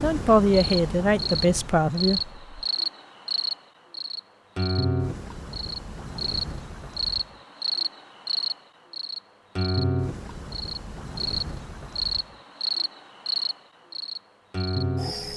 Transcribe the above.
Don't bother your head, it ain't the best part of you.